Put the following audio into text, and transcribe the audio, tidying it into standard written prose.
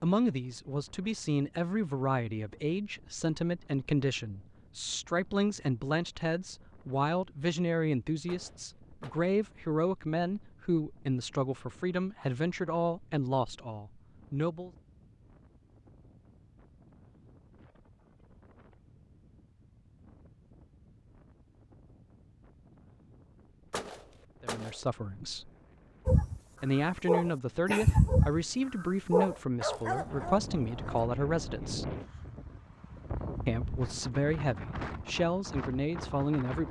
Among these was to be seen every variety of age, sentiment, and condition, striplings and blanched heads, wild, visionary enthusiasts, grave, heroic men who, in the struggle for freedom, had ventured all and lost all, noble. In their sufferings. In the afternoon of the 30th, I received a brief note from Miss Fuller requesting me to call at her residence. Camp was very heavy, shells and grenades falling in every